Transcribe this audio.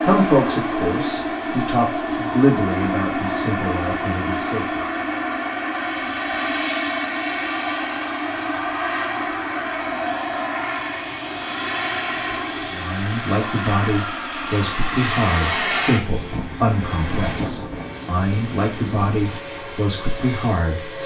Some folks, of course, who talk glibly about the simple life may be safe. Mind, like the body, was pretty hard, simple, uncomplex. Mind, like the body, was pretty hard,